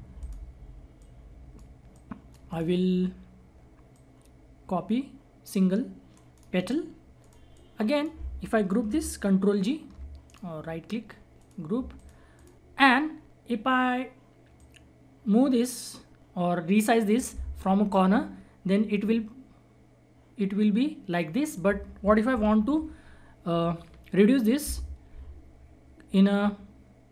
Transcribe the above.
I will copy single petal. Again, if I group this, Ctrl G, or right click, group, and if I move this or resize this from a corner, then it will be like this. But what if I want to reduce this in a